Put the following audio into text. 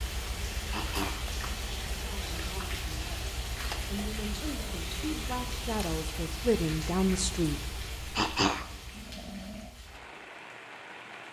Two black shadows were flitting down the street.